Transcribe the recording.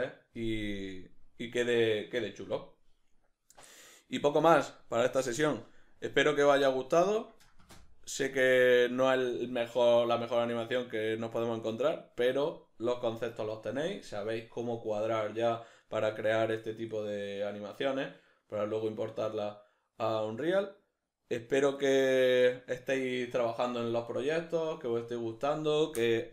y quede chulo. Y poco más para esta sesión. Espero que os haya gustado. Sé que no es la mejor animación que nos podemos encontrar, pero los conceptos los tenéis. Sabéis cómo cuadrar ya para crear este tipo de animaciones, para luego importarlas a Unreal. Espero que estéis trabajando en los proyectos, que os esté gustando, que